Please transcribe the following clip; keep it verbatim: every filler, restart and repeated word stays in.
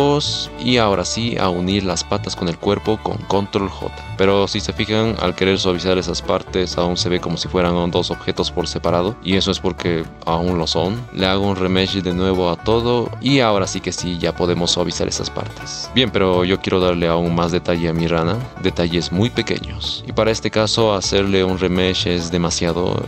Y ahora sí, a unir las patas con el cuerpo con control J. Pero si se fijan, al querer suavizar esas partes aún se ve como si fueran dos objetos por separado, y eso es porque aún lo son. Le hago un remesh de nuevo a todo y ahora sí que sí, ya podemos suavizar esas partes. Bien, pero yo quiero darle aún más detalle a mi rana, detalles muy pequeños, y para este caso hacerle un remesh es demasiado.